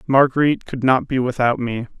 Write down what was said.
Marguerite could not be without me.